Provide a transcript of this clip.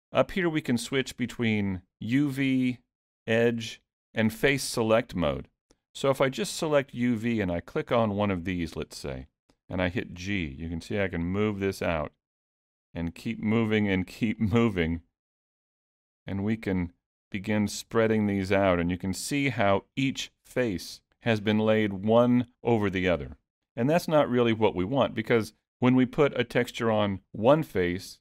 Up here we can switch between UV, edge, and face select mode. So if I just select UV and I click on one of these, let's say, and I hit G, you can see I can move this out and keep moving and keep moving. And we can begin spreading these out, and you can see how each face has been laid one over the other. And that's not really what we want, because when we put a texture on one face,